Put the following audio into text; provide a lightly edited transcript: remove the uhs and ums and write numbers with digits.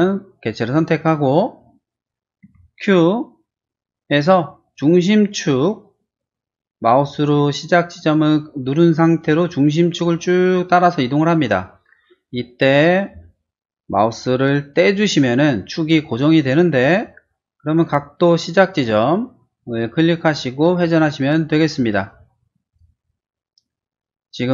개체를 선택하고 Q에서 중심축 마우스로 시작 지점을 누른 상태로 중심축을 쭉 따라서 이동을 합니다. 이때 마우스를 떼주시면은 축이 고정이 되는데, 그러면 각도 시작 지점을 클릭하시고 회전하시면 되겠습니다.